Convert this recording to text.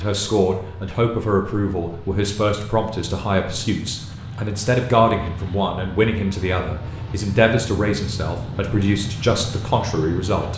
Her scorn and hope of her approval were his first prompters to higher pursuits, and instead of guarding him from one and winning him to the other, his endeavours to raise himself had produced just the contrary result.